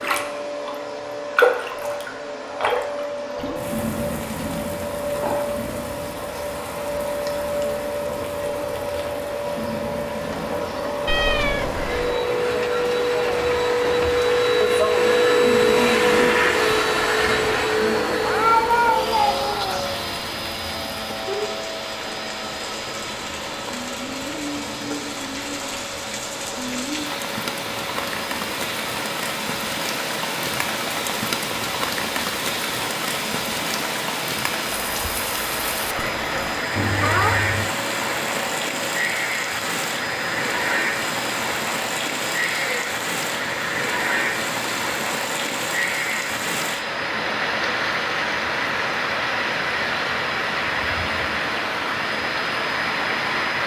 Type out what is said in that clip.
(no speech)